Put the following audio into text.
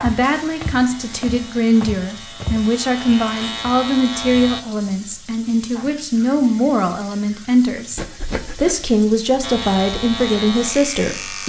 A badly constituted grandeur, in which are combined all the material elements, and into which no moral element enters. This king was justified in forgetting his sister,